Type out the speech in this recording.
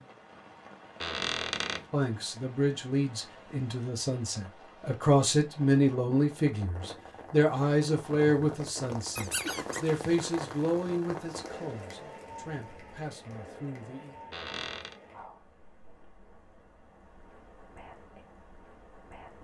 planks, the bridge leads into the sunset. Across it, many lonely figures, their eyes aflare with the sunset, their faces glowing with its colors, tramp past me through the...